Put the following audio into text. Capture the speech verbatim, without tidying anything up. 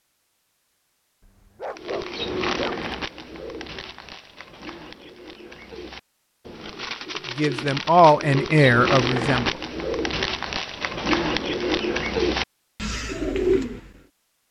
Gives them all an air of resemblance.